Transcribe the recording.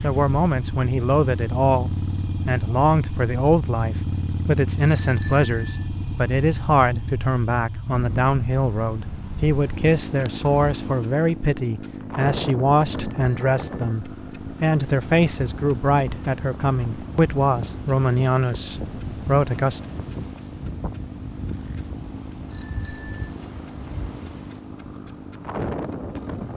There were moments when he loathed it all, and longed for the old life with its innocent pleasures, but it is hard to turn back on the downhill road. He would kiss their sores for very pity as she washed and dressed them, and their faces grew bright at her coming. "Quid was Romanianus?" wrote Augustine.